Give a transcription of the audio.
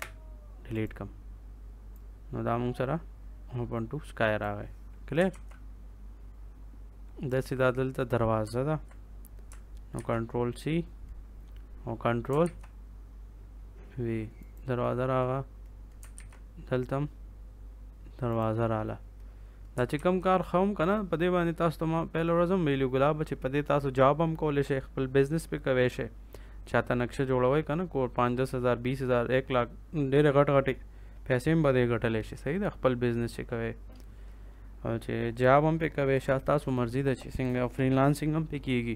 delete kam no damung sara open to sky aa gaye clear da sida dalta darwaza da no control C और control V दरवाज़ा रागा दलतम दरवाज़ा राला दा چې کم کار خوم کنه په دې باندې تاسو ته ما پهل ورځم ویلو ګلاب چې په دې تاسو جاب هم کولې شي خپل بزنس په کوي شي چاته نقشه جوړوي کنه کو 5-10,000 20,000 1 लाख ډېر غټ پیسې هم بده غټلې شي صحیح ده خپل بزنس چې کوي او چې جاب هم په کوي شي تاسو مرزي ده چې څنګه فریلانسینګ هم په کیږي